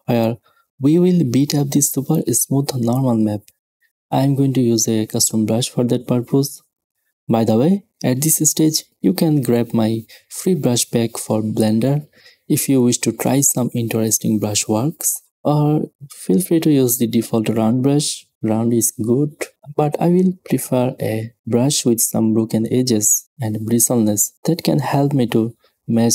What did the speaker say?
where we will beat up this super smooth normal map. I am going to use a custom brush for that purpose. By the way, at this stage, you can grab my free brush pack for Blender if you wish to try some interesting brush works, or feel free to use the default round brush. Round is good, but I will prefer a brush with some broken edges and bristleness that can help me to match